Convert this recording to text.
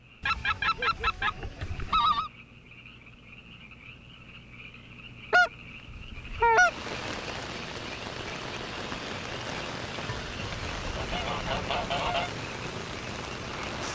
(no speech)